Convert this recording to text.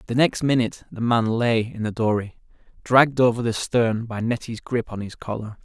The next minute, the man lay in the dory, dragged over the stern by Nettie's grip on his collar.